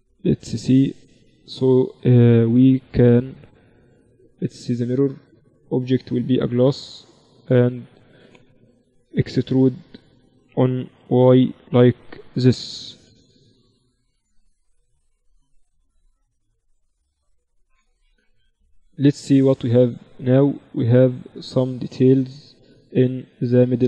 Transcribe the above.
let's see. So we can, let's see, the mirror object will be a glass and extrude on Y like this. Let's see what we have now. We have some details in the middle